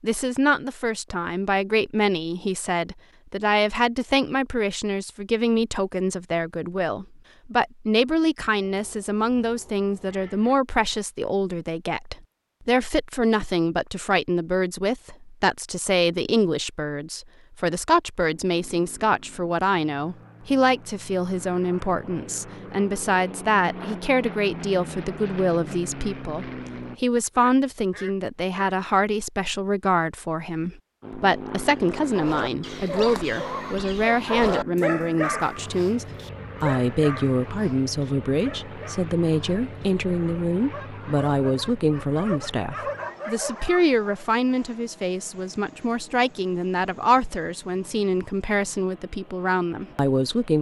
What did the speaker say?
"This is not the first time, by a great many," he said, "that I have had to thank my parishioners for giving me tokens of their goodwill. But neighborly kindness is among those things that are the more precious the older they get. They're fit for nothing but to frighten the birds with, that's to say, the English birds, for the Scotch birds may sing Scotch for what I know." He liked to feel his own importance, and besides that, he cared a great deal for the goodwill of these people. He was fond of thinking that they had a hearty special regard for him. But a second cousin of mine, a drovier, was a rare hand at remembering the Scotch tunes. "I beg your pardon, Silverbridge," said the Major, entering the room, "but I was looking for Longstaff." The superior refinement of his face was much more striking than that of Arthur's when seen in comparison with the people round them. "I was looking